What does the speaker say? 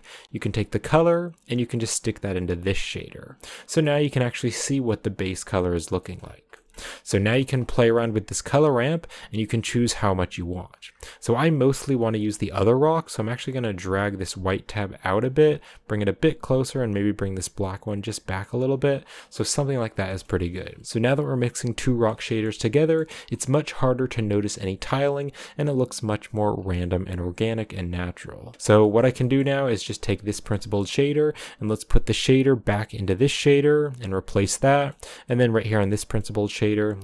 You can take the color and you can just stick that into this shader. So now you can actually see what the base color is looking like. So now you can play around with this color ramp and you can choose how much you want. So I mostly want to use the other rock, so I'm actually going to drag this white tab out a bit, bring it a bit closer, and maybe bring this black one just back a little bit. So something like that is pretty good. So now that we're mixing two rock shaders together, it's much harder to notice any tiling and it looks much more random and organic and natural. So what I can do now is just take this principled shader and let's put the shader back into this shader and replace that. And then right here on this principled shader,